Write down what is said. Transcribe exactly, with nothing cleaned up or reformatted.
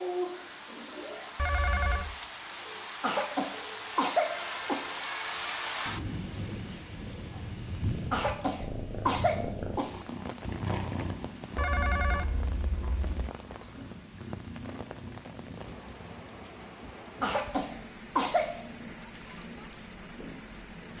(no speech)